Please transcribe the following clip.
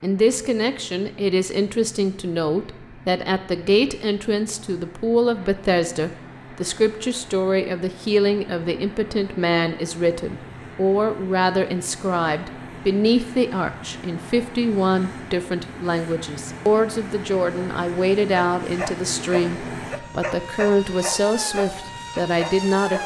In this connection, it is interesting to note that at the gate entrance to the pool of Bethesda, the scripture story of the healing of the impotent man is written, or rather inscribed, beneath the arch in 51 different languages. Fords of the Jordan, I waded out into the stream, but the current was so swift that I did not